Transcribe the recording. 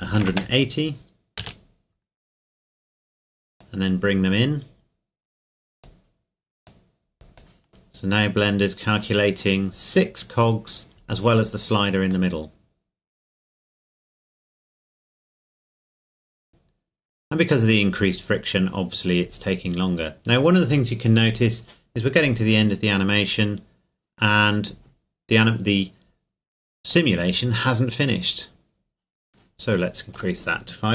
180, and then bring them in. So now Blender's calculating 6 cogs as well as the slider in the middle. And because of the increased friction, obviously it's taking longer. Now, one of the things you can notice is we're getting to the end of the animation and the simulation hasn't finished. So let's increase that to 5.